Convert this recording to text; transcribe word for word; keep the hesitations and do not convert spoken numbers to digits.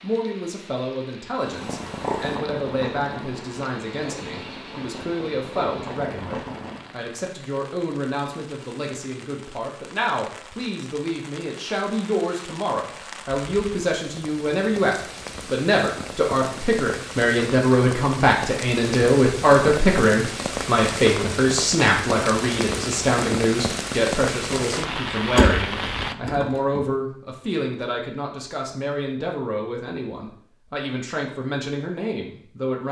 Morgan was a fellow of intelligence, and whatever lay back of his designs against me, he was clearly a foe to reckon with. I had accepted your own renouncement of the legacy in good part, but now, please believe me, it shall be yours tomorrow. I will yield possession to you whenever you ask, but never to Arthur Pickering. Marian Devereaux had come back to Annandale with Arthur Pickering. My faith in her snapped like a reed at this astounding news, yet precious little sympathy from Larry. I had, moreover, a feeling that I could not discuss Marian Devereaux with anyone. I even shrank from mentioning her name, though it